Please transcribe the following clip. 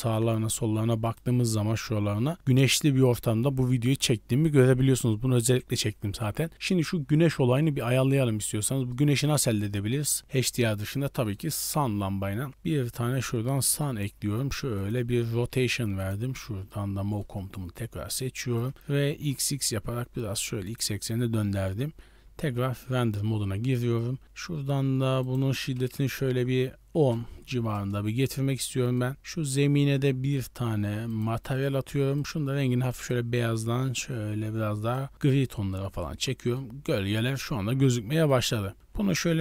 sağlarına sollarına baktığımız zaman şuralarına güneşli bir ortamda bu videoyu çektiğimi görebiliyorsunuz. Bunu özellikle çektim zaten. Şimdi şu güneş olayını bir ayarlayalım istiyorsanız. Bu güneşi nasıl elde edebiliriz? HDR dışında tabii ki sun lambayla. Bir tane şuradan sun ekliyorum. Şöyle bir rotation verdim. Şuradan da move komutumu tekrar seçiyorum. Ve XX yaparak biraz şöyle X eksenine döndürdüm. Tekrar render moduna giriyorum. Şuradan da bunun şiddetini şöyle bir 10 civarında bir getirmek istiyorum ben. Şu zemine de bir tane materyal atıyorum. Şunu da rengini hafif şöyle beyazdan şöyle biraz daha gri tonlara falan çekiyorum. Gölgeler şu anda gözükmeye başladı. Bunu şöyle